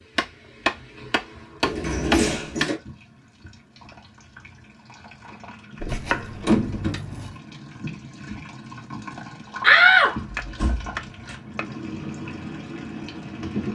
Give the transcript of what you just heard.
(no speech)